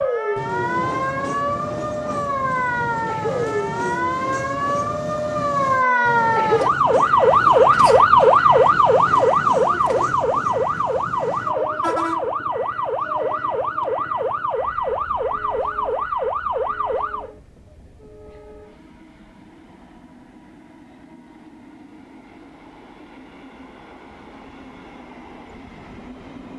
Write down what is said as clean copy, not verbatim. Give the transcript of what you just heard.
(no speech)